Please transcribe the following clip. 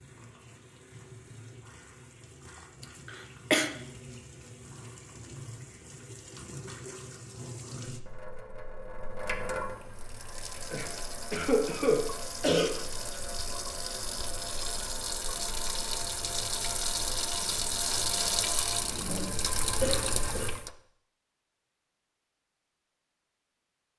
(no speech)